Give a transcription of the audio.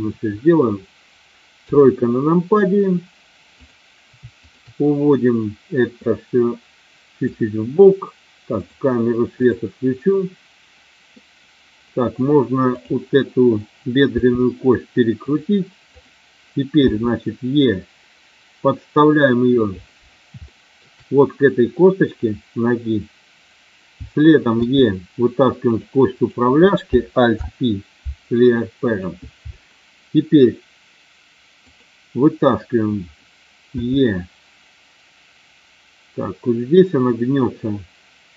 Значит, сделаем тройка на нампаде. Уводим это все чуть-чуть в бок. Так, камеру света включу. Так, можно вот эту бедренную кость перекрутить. Теперь, значит, подставляем ее вот к этой косточке ноги. Следом вытаскиваем кость управляшки Alt-P или Alt-P. Теперь вытаскиваем Так, вот здесь она гнется